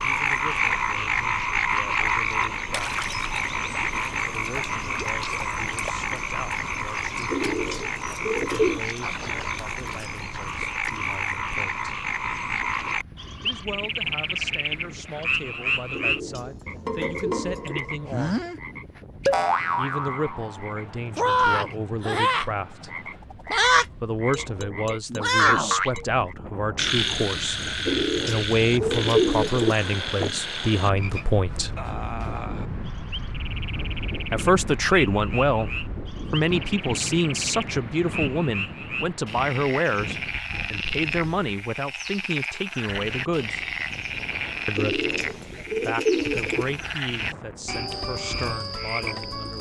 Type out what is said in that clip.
Well to have a stand or small table by the bedside that you can set anything on. Even the ripples were a danger to our overloaded craft. But the worst of it was that we were swept out of our true course and away from our proper landing place behind the point. At first the trade went well, for many people seeing such a beautiful woman went to buy her wares and paid their money without thinking of taking away the goods. Adrift, back with a great heave that sent her stern plodding under